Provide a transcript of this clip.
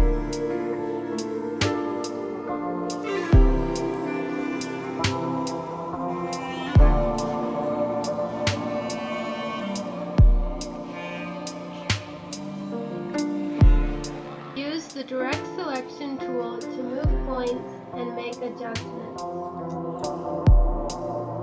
Use the Direct Selection tool to move points and make adjustments.